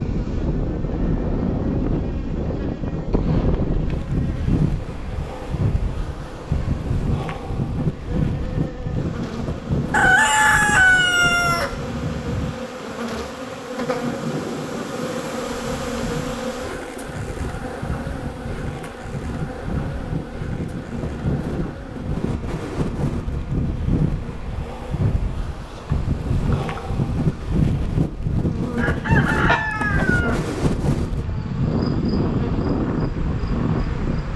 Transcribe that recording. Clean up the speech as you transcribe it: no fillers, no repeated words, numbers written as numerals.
(no speech)